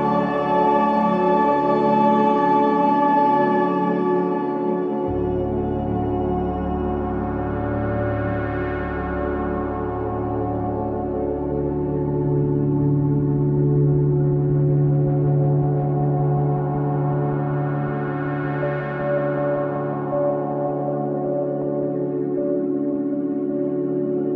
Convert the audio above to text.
(no speech)